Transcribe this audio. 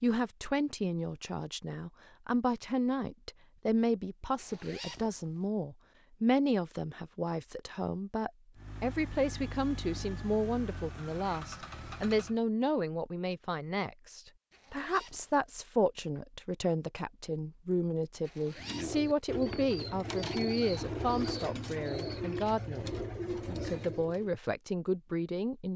You have 20 in your charge now, and by tonight there may be possibly a dozen more. Many of them have wives at home, but every place we come to seems more wonderful than the last, and there's no knowing what we may find next." "Perhaps that's fortunate," returned the captain ruminatively. "See what it will be after a few years of farm stock rearing and gardening," said the boy, reflecting good breeding in